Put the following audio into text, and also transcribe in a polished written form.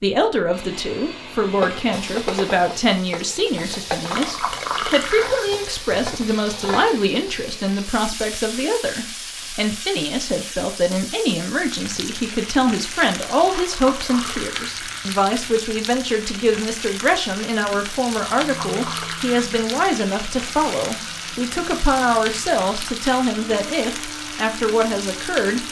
The elder of the two, for Lord Cantrip was about 10 years senior to Phineas, had frequently expressed the most lively interest in the prospects of the other, and Phineas had felt that in any emergency he could tell his friend all his hopes and fears. Advice which we ventured to give Mr. Gresham in our former article he has been wise enough to follow. We took upon ourselves to tell him that if, after what has occurred,